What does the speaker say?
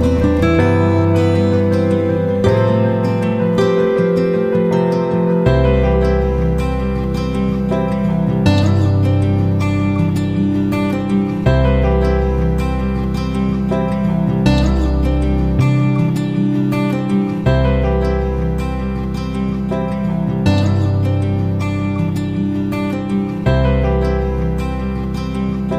(no speech)